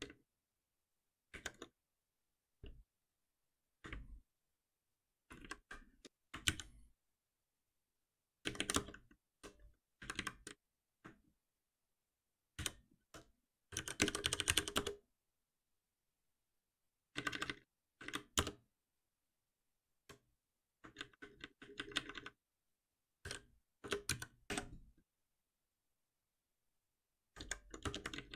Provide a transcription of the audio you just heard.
(no speech)